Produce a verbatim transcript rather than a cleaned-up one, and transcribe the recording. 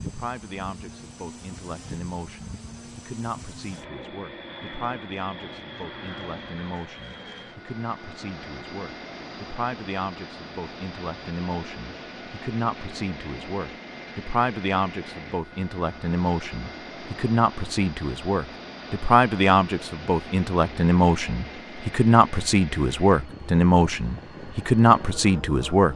Deprived of the objects of both intellect and emotion, he could not proceed to his work. Deprived of the objects of both intellect and emotion, he could not proceed to his work. Deprived of the objects of both intellect and emotion, he could not proceed to his work. Deprived of the objects of both intellect and emotion, he could not proceed to his work. Deprived of the objects of both intellect and emotion, he could not proceed to his work. And emotion, he could not proceed to his work.